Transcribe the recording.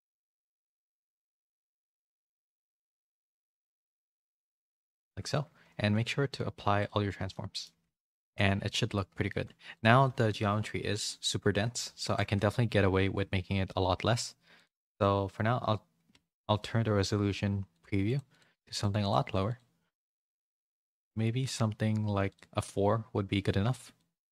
like so. And make sure to apply all your transforms. And it should look pretty good. Now the geometry is super dense, so I can definitely get away with making it a lot less. So for now, I'll turn the resolution preview to something a lot lower. Maybe something like a 4 would be good enough.